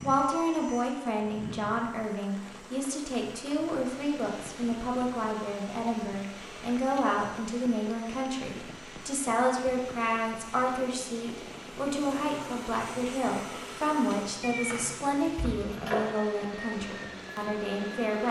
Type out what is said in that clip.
Walter and a boyfriend named John Irving used to take 2 or 3 books from the public library of Edinburgh and go out into the neighboring country, to Salisbury Crags, Arthur's Seat, or to a height called Blackford Hill, from which there was a splendid view of the lowland country. Saturday in fair weather.